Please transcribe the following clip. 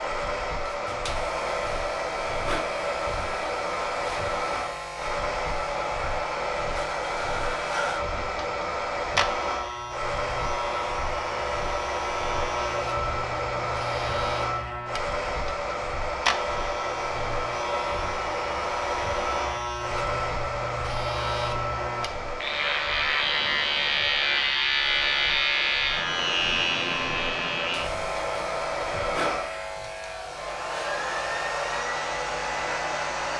(no speech)